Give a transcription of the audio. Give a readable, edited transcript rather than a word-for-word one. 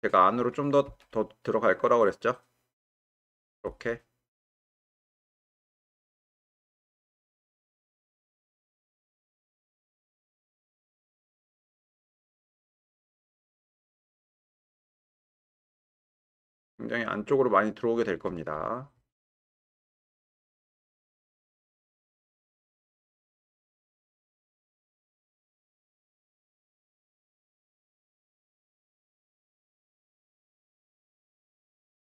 제가 안으로 좀 더 들어갈 거라고 그랬죠. 이렇게 굉장히 안쪽으로 많이 들어오게 될 겁니다.